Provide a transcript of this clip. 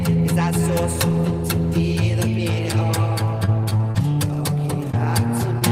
(no speech)